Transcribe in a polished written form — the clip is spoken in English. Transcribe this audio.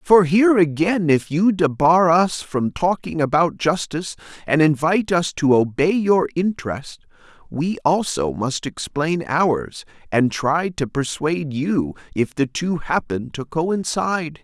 For here again, if you debar us from talking about justice and invite us to obey your interest, we also must explain ours and try to persuade you if the two happen to coincide.